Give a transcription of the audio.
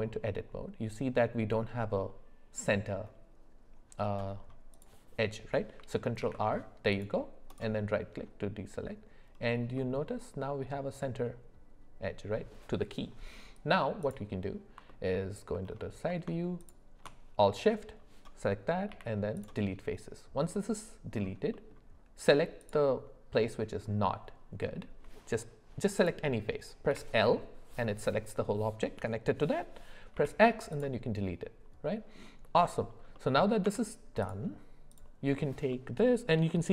into edit mode, you see that we don't have a center edge, right? So Control R, there you go, and then right click to deselect, and you notice now we have a center edge, right, to the key. Now what we can do is go into the side view, Alt Shift, select that, and then delete faces. Once this is deleted, select the place which is not good. Just select any face, press L, and it selects the whole object connected to that. Press X, and then you can delete it, right? Awesome. So now that this is done, you can take this and you can see